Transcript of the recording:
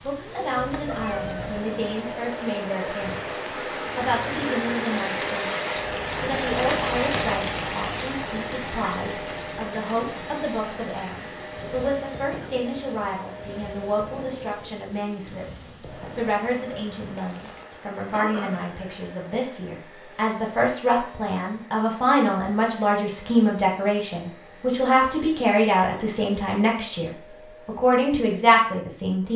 Books abounded in Ireland when the Danes first made their appearance, about the beginning of the 9th century, so that the old Irish writers often speak with pride of the hosts of the Books of Erin. But with the first Danish arrivals began the woeful destruction of manuscripts, the records of ancient learning, from regarding the 9 pictures of this year as the first rough plan of a final and much larger scheme of decoration, which will have to be carried out at the same time next year, according to exactly the same theme.